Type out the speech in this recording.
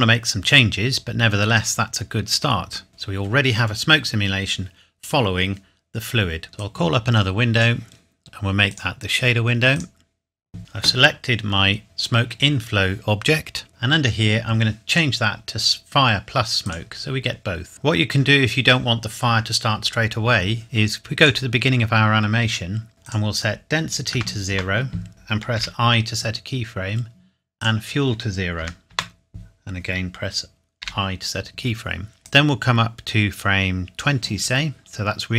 to make some changes, but nevertheless that's a good start. So we already have a smoke simulation following the fluid. So I'll call up another window and we'll make that the shader window. I've selected my smoke inflow object, and under here I'm going to change that to fire plus smoke so we get both. What you can do if you don't want the fire to start straight away is if we go to the beginning of our animation and we'll set density to 0 and press I to set a keyframe and fuel to 0, and again press I to set a keyframe. Then we'll come up to frame 20 say, so that's really